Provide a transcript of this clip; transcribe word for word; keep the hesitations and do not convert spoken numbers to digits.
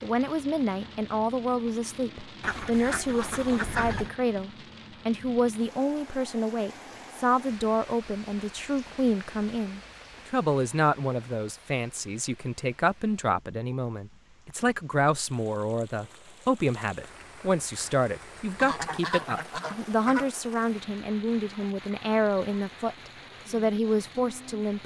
When it was midnight and all the world was asleep, the nurse who was sitting beside the cradle, and who was the only person awake, saw the door open and the true queen come in. Trouble is not one of those fancies you can take up and drop at any moment. It's like a grouse moor or the opium habit. Once you start it, you've got to keep it up. The hunters surrounded him and wounded him with an arrow in the foot, so that he was forced to limp